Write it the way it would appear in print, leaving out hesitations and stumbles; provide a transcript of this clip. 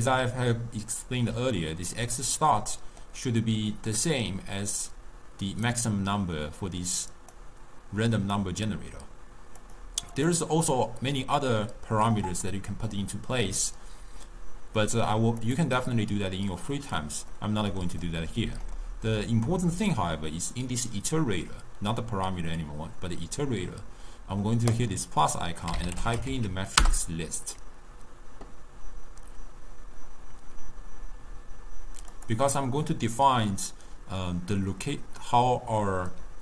As I have explained earlier, this x start should be the same as the maximum number for this random number generator. There's also many other parameters that you can put into place, but you can definitely do that in your free times. I'm not going to do that here. The important thing, however, is in this iterator, not the parameter anymore, but the iterator, I'm going to hit this plus icon and type in the matrix list. Because I'm going to define how our